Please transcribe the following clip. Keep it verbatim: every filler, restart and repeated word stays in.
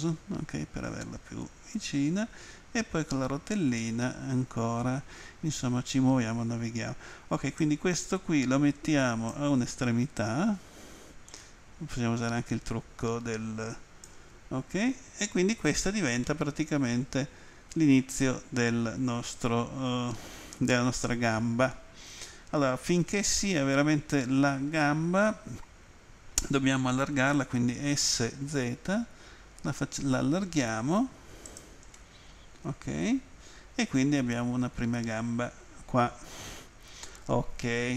ok, per averla più vicina, e poi con la rotellina ancora, insomma ci muoviamo, navighiamo. Ok, quindi questo qui lo mettiamo a un'estremità, possiamo usare anche il trucco del ok, e quindi questa diventa praticamente l'inizio del nostro uh, della nostra gamba. Allora, finché sia veramente la gamba dobbiamo allargarla, quindi S Z la, la allarghiamo, ok, e quindi abbiamo una prima gamba qua, ok.